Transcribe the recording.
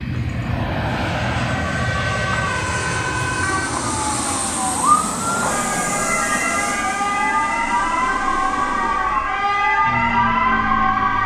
(no speech)